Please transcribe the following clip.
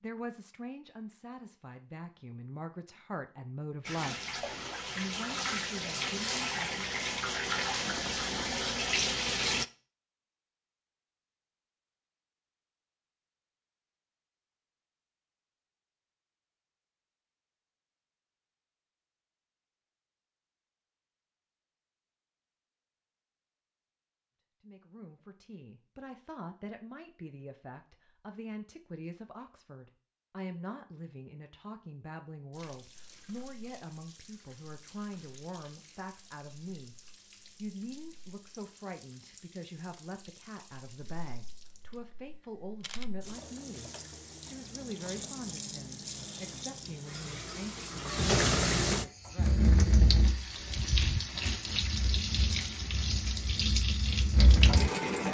There was a strange unsatisfied vacuum in Margaret's heart and mode of life, and once when she had dimly to make room for tea, but I thought that it might be the effect of the antiquities of Oxford. I am not living in a talking, babbling world, nor yet among people who are trying to worm facts out of me. You needn't look so frightened because you have let the cat out of the bag. To a faithful old hermit like me, she was really very fond of him, excepting when he was anxious to reveal his threat.